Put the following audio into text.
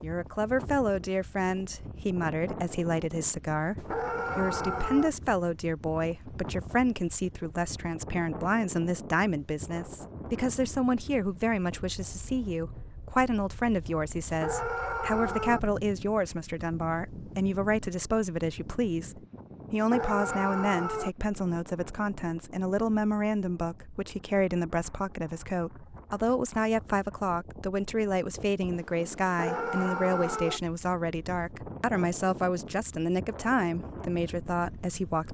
"You're a clever fellow, dear friend," he muttered as he lighted his cigar. "You're a stupendous fellow, dear boy, but your friend can see through less transparent blinds than this diamond business. Because there's someone here who very much wishes to see you. Quite an old friend of yours, he says. However, the capital is yours, Mr. Dunbar, and you've a right to dispose of it as you please." He only paused now and then to take pencil notes of its contents in a little memorandum book which he carried in the breast pocket of his coat. Although it was not yet 5 o'clock, the wintry light was fading in the gray sky, and in the railway station it was already dark. "Flatter myself I was just in the nick of time," the Major thought as he walked